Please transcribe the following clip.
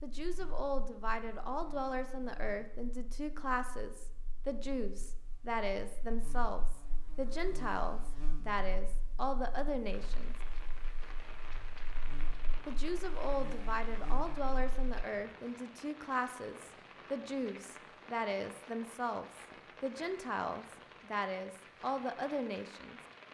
The Jews of old divided all dwellers on the earth into two classes, the Jews, that is, themselves, the Gentiles, that is, all the other nations. The Jews of old divided all dwellers on the earth into two classes, the Jews, that is, themselves, the Gentiles, that is, all the other nations.